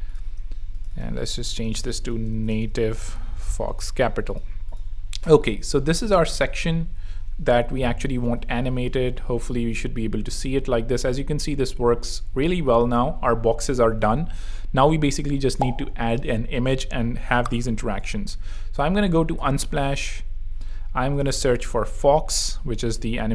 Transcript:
And let's just change this to native Fox Capital. Okay, so this is our section that we actually want animated. Hopefully we should be able to see it like this. As you can see, this works really well now. Our boxes are done. Now we basically just need to add an image and have these interactions. So I'm going to go to Unsplash. I'm going to search for Fox, which is the animation